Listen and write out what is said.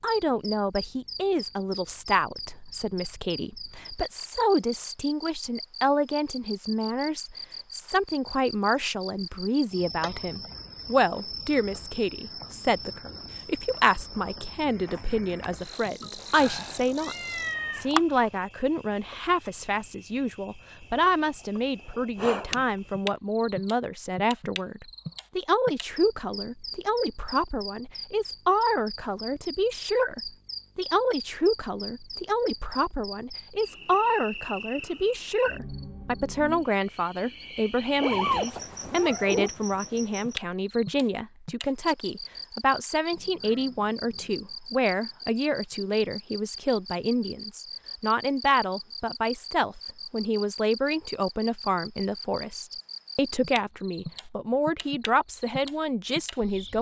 "I don't know but he is a little stout," said Miss Katy, "but so distinguished and elegant in his manners. Something quite martial and breezy about him." "Well, dear Miss Katy," said the Colonel, "if you ask my candid opinion as a friend, I should say not. Seemed like I couldn't run half as fast as usual, but I must have made pretty good time from what 'Mord and mother said afterward." "The only true color, the only proper one, is our color, to be sure. The only true color, the only proper one, is our color, to be sure." My paternal grandfather, Abraham Lincoln, emigrated from Rockingham County, Virginia, to Kentucky about 1781 or 2, where, a year or two later, he was killed by Indians, not in battle, but by stealth, when he was laboring to open a farm in the forest. "They took after me, but 'Mord he drops the head one jist when he's goin'